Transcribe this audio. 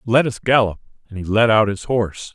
Let us gallop." And he led out his horse.